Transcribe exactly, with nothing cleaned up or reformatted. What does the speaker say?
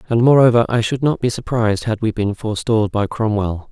and moreover I should not be surprised had we been forestalled by Cromwell.